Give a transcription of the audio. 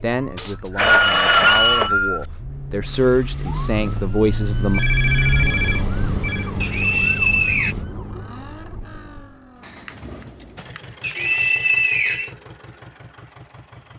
Then, as with the large howl of a wolf, there surged and sank the voices of the